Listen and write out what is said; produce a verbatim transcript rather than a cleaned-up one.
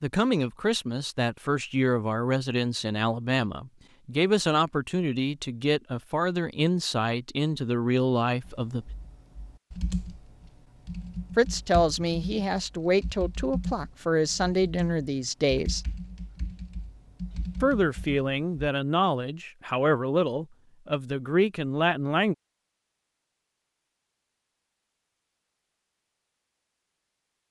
The coming of Christmas, that first year of our residence in Alabama, gave us an opportunity to get a farther insight into the real life of the... Fritz tells me he has to wait till two o'clock for his Sunday dinner these days. Further feeling that a knowledge, however little, of the Greek and Latin language